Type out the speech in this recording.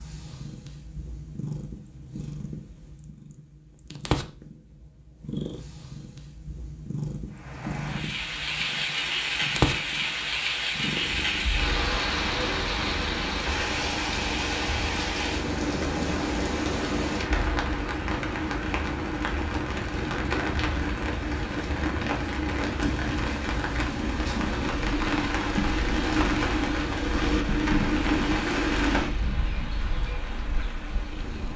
(no speech)